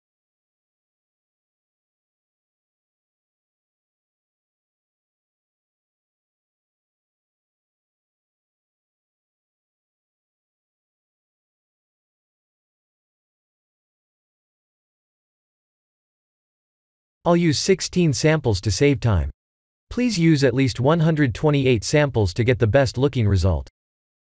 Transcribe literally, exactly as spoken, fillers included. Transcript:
I'll use sixteen samples to save time. Please use at least one hundred twenty-eight samples to get the best looking result.